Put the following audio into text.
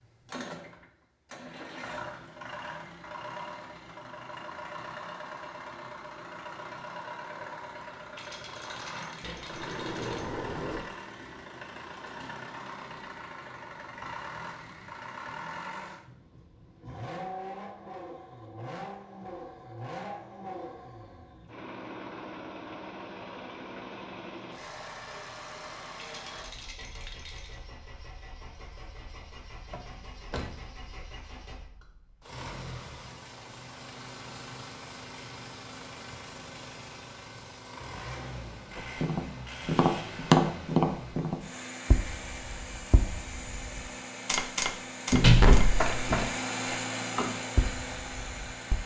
(no speech)